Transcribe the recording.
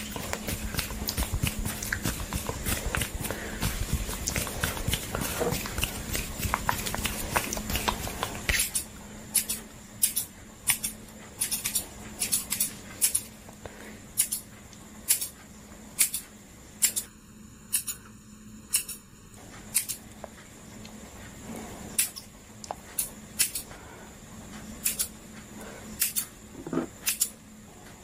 (no speech)